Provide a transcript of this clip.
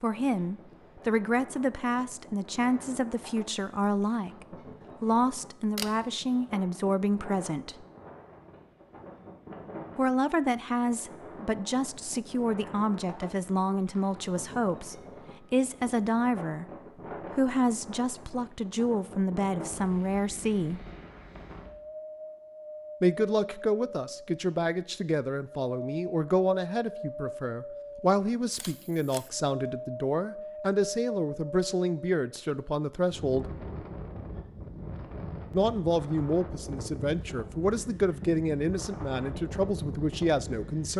For him, the regrets of the past and the chances of the future are alike, lost in the ravishing and absorbing present. For a lover that has but just secured the object of his long and tumultuous hopes is as a diver who has just plucked a jewel from the bed of some rare sea. May good luck go with us. Get your baggage together and follow me, or go on ahead if you prefer. While he was speaking, a knock sounded at the door, and a sailor with a bristling beard stood upon the threshold. Not involving Eumolpus in this adventure, for what is the good of getting an innocent man into troubles with which he has no concern?